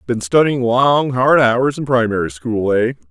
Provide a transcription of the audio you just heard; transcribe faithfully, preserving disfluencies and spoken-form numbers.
Been studying long, hard hours in primary school, eh?